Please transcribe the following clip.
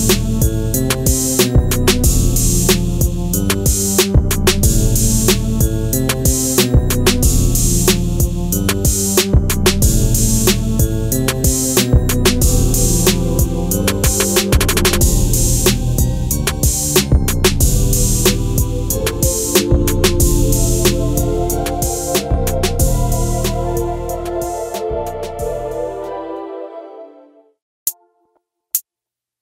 (no speech)